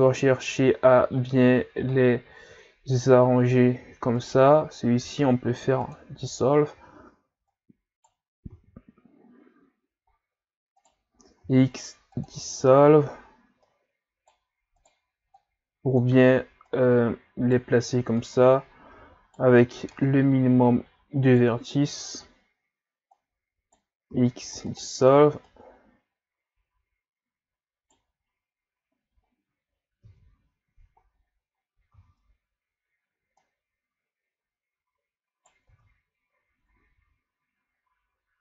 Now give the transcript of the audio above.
dois chercher à bien les arranger comme ça. Celui-ci, on peut faire dissolve. X dissolve. Pour bien les placer comme ça. Avec le minimum de vertices. X dissolve.